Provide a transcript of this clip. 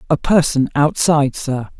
A person outside, sir.